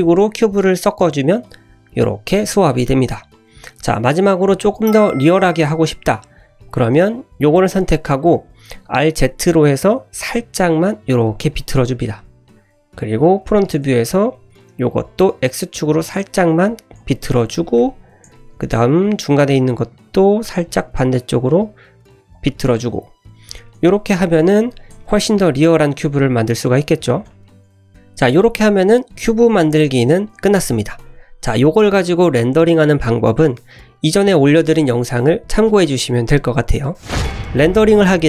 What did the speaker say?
식으로 큐브를 섞어주면 이렇게 수압이 됩니다. 자, 마지막으로 조금 더 리얼하게 하고 싶다 그러면 요거를 선택하고 RZ로 해서 살짝만 이렇게 비틀어 줍니다. 그리고 프론트 뷰에서 요것도 X축으로 살짝만 비틀어 주고 그 다음 중간에 있는 것도 살짝 반대쪽으로 비틀어 주고 이렇게 하면은 훨씬 더 리얼한 큐브를 만들 수가 있겠죠. 자, 이렇게 하면은 큐브 만들기는 끝났습니다. 자, 요걸 가지고 렌더링하는 방법은 이전에 올려드린 영상을 참고해 주시면 될 것 같아요. 렌더링을 하기